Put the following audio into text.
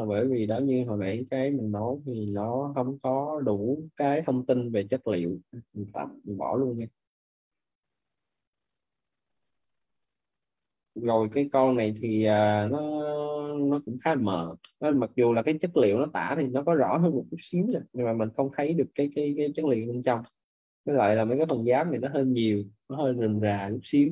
Bởi vì đó, như hồi nãy cái mình nói thì nó không có đủ cái thông tin về chất liệu, mình bỏ luôn nha. Rồi cái con này thì nó cũng khá mờ, mặc dù là cái chất liệu nó tả thì nó có rõ hơn một chút xíu rồi, nhưng mà mình không thấy được cái chất liệu bên trong. Với lại là mấy cái phần giáp này nó hơi nhiều, nó hơi rườm rà chút xíu.